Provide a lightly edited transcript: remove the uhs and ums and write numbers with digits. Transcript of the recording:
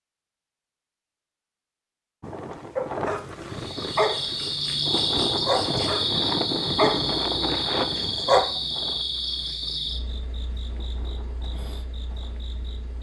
(no speech)